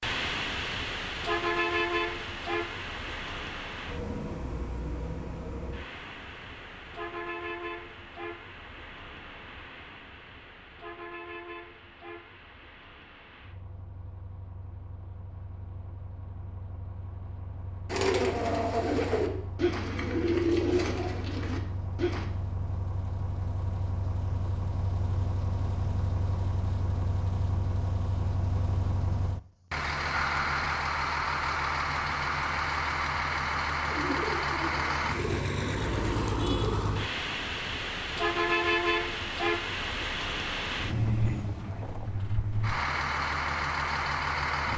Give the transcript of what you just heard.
(no speech)